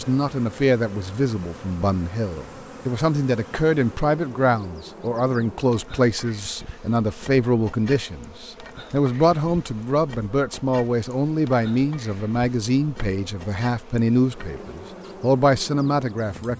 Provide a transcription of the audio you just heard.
not an affair that was visible from Bun Hill. It was something that occurred in private grounds or other enclosed places and under favorable conditions. It was brought home to Grubb and Bert Smallways only by means of a magazine page of the halfpenny newspapers, or by cinematograph records.